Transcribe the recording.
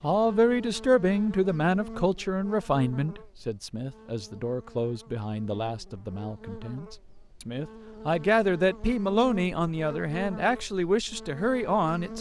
"All very disturbing to the man of culture and refinement," said Smith, as the door closed behind the last of the malcontents. "Smith, I gather that P. Maloney, on the other hand, actually wishes to hurry on its